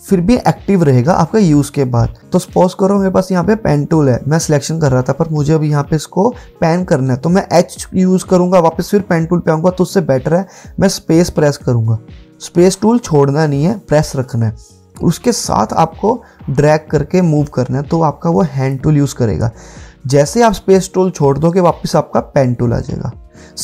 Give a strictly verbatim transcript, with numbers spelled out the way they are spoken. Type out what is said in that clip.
फिर भी एक्टिव रहेगा आपका यूज के बाद। तो सपोज करो मेरे पास यहाँ पे पेन टूल है, मैं सिलेक्शन कर रहा था पर मुझे अब यहाँ पे इसको पेन करना है, तो मैं एच यूज करूंगा, वापस फिर पेन टूल पे आऊंगा, तो उससे बेटर है मैं स्पेस प्रेस करूंगा। स्पेस टूल छोड़ना नहीं है, प्रेस रखना है, उसके साथ आपको ड्रैग करके मूव करना है, तो आपका वो हैंड टूल यूज करेगा। जैसे आप स्पेस टूल छोड़ दोगे वापस आपका पेन टूल आ जाएगा।